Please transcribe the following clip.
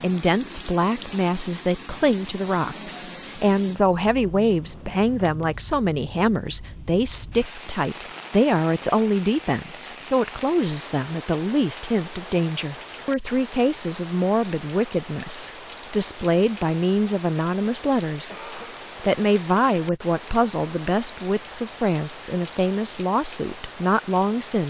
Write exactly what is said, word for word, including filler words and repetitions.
in dense black masses that cling to the rocks. And though heavy waves bang them like so many hammers, they stick tight. They are its only defense, so it closes them at the least hint of danger. There were three cases of morbid wickedness, displayed by means of anonymous letters, that may vie with what puzzled the best wits of France in a famous lawsuit not long since.